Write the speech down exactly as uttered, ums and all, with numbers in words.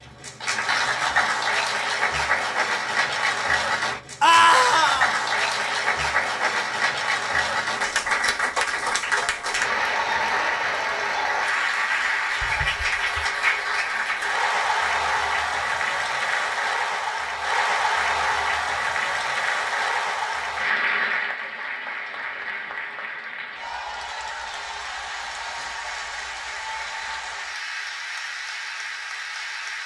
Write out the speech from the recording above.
(no speech)